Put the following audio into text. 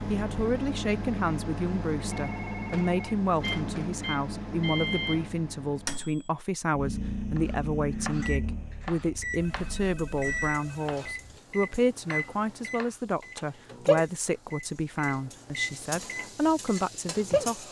He had hurriedly shaken hands with young Brewster and made him welcome to his house in one of the brief intervals between office hours and the ever-waiting gig, with its imperturbable brown horse, who appeared to know quite as well as the doctor where the sick were to be found, as she said, "and I'll come back to visit often."